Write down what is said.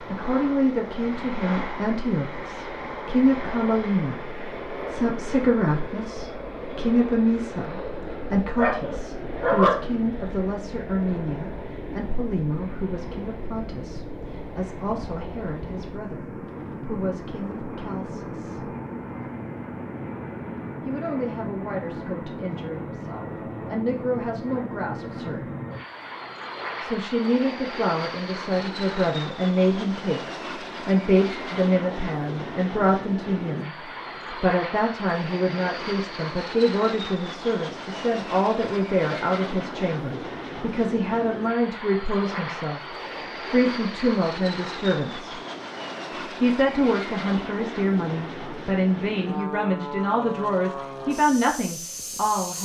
Accordingly there came to him Antiochus, king of Camalina, Sigarachus, king of Emesa, and Cotys, who was king of the Lesser Armenia, and Polemo, who was king of Pontus, as also Herod his brother, who was king of Chalcis. He would only have a wider scope to injure himself, and Negro has no grasp of certain. So she kneaded the flour in the sight of her brother, and made him cakes, and baked them in a pan, and brought them to him. But at that time he would not taste them, but gave order to his servants to send all that were there out of his chamber, because he had a mind to repose himself, free from tumult and disturbance. He set to work to hunt for his dear money, but in vain he rummaged in all the drawers. He found nothing. All